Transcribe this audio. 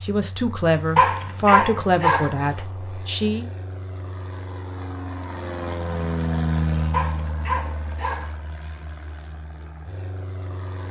She was too clever, far too clever for that. She...